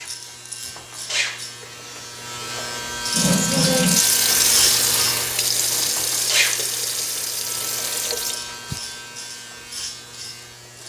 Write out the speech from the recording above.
(no speech)